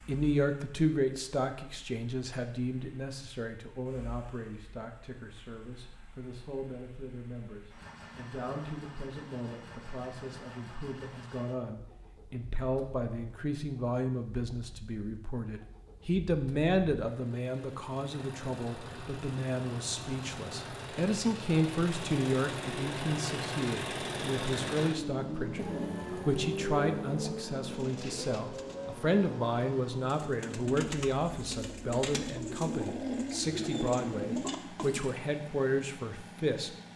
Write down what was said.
In New York, the two great stock exchanges have deemed it necessary to own and operate a stock ticker service for the sole benefit of their members. And down to the present moment, the process of improvement has gone on, impelled by the increasing volume of business to be reported. He demanded of the man the cause of the trouble, but the man was speechless. Edison came first to New York in 1868 with his early stock printer, which he tried unsuccessfully to sell. A friend of mine was an operator who worked in the office of Belden and Company, 60 Broadway, which were headquarters for Fisk,